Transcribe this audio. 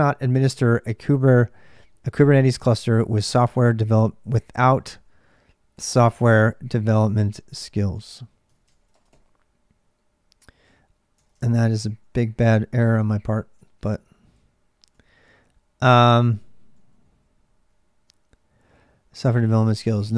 not administer a Kubernetes cluster with software developed without software development skills. And that is a big bad error on my part, but software development skills.